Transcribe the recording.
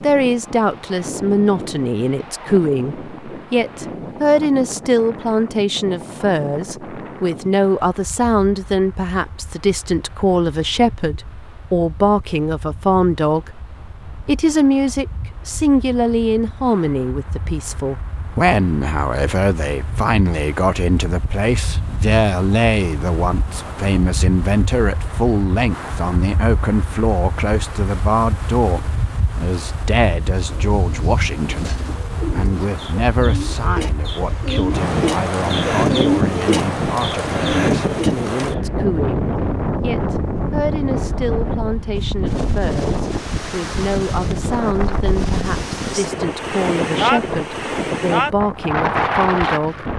There is doubtless monotony in its cooing, yet heard in a still plantation of firs, with no other sound than perhaps the distant call of a shepherd or barking of a farm dog, it is a music singularly in harmony with the peaceful. When, however, they finally got into the place, there lay the once famous inventor at full length on the oaken floor close to the barred door, as dead as George Washington, and with never a sign of what killed him either on the body or in any part of the place. In its cooing, yet heard in a still plantation of firs, with no other sound than perhaps the distant call of a shepherd or barking of a farm dog.